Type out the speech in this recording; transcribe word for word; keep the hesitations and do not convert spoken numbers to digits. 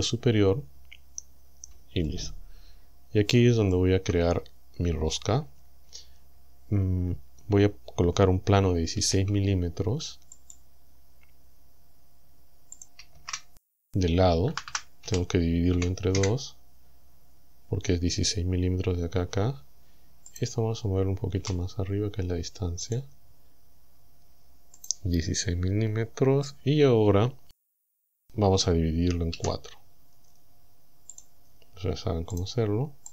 superior y listo. Y aquí es donde voy a crear mi rosca. Mm, voy a colocar un plano de dieciséis milímetros de lado. Tengo que dividirlo entre dos porque es dieciséis milímetros de acá a acá. Esto vamos a mover un poquito más arriba, que es la distancia. dieciséis milímetros. Y ahora vamos a dividirlo en cuatro. Ya saben cómo hacerlo.